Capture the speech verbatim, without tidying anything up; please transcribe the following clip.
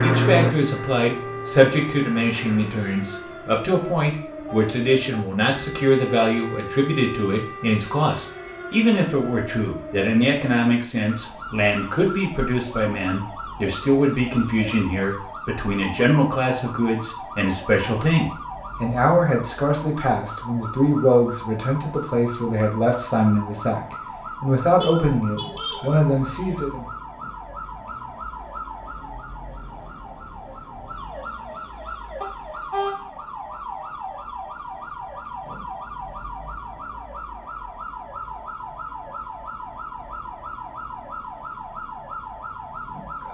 Each factor is applied subject to diminishing returns up to a point where its addition will not secure the value attributed to it in its cost. Even if it were true that in the economic sense land could be produced by man, there still would be confusion here between a general class of goods and a special thing. An hour had scarcely passed when the three rogues returned to the place where they had left Simon in the sack, and without opening it, one of them seized it and